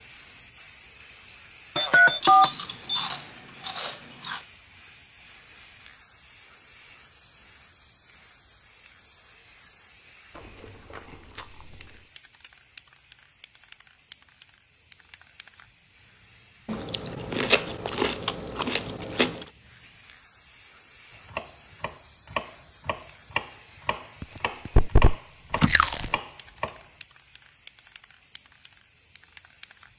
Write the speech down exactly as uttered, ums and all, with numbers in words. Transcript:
(no speech)